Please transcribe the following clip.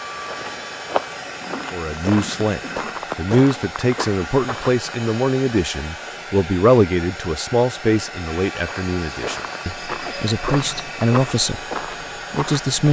or a news slant. The news that takes an important place in the morning edition will be relegated to a small space in the late afternoon edition. There's a priest and an officer. What does this mean?